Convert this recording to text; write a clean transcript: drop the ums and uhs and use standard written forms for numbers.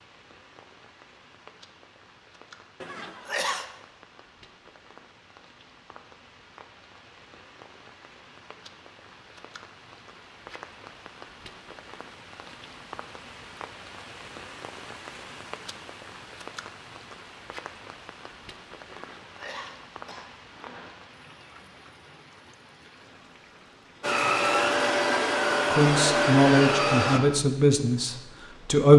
Knowledge and habits of business to